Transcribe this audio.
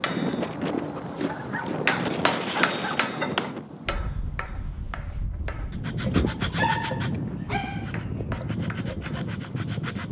(no speech)